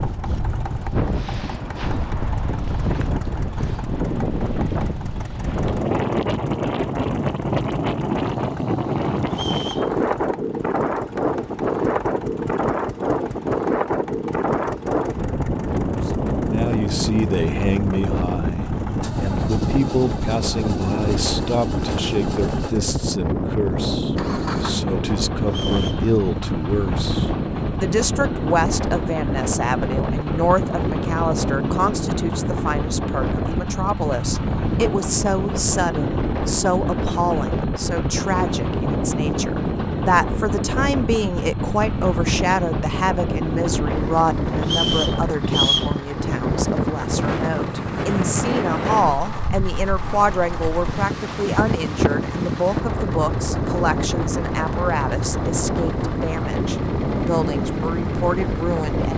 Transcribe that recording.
Now you see they hang me high, and the people passing by stop to shake their fists and curse. So 'tis come from ill to worse. The district west of Van Ness Avenue and north of McAllister constitutes the finest part of the metropolis. It was so sudden, so appalling, so tragic in its nature, that for the time being it quite overshadowed the havoc and misery wrought in a number of other California towns of lesser note. Encina Hall and the inner quadrangle were practically uninjured, and the bulk of the books, collections, and apparatus escaped damage. Buildings were reported ruined and